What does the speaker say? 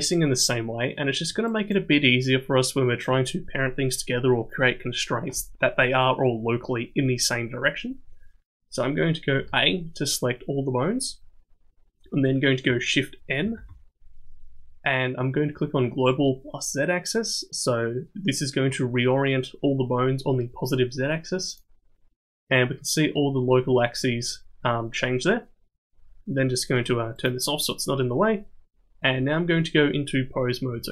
in the same way, and it's just going to make it a bit easier for us when we're trying to parent things together or create constraints that they are all locally in the same direction. So I'm going to go A to select all the bones, and then going to go Shift N, and I'm going to click on global plus Z axis. So this is going to reorient all the bones on the positive Z axis, and we can see all the local axes change there. And then just going to turn this off so it's not in the way. And now I'm going to go into pose mode. So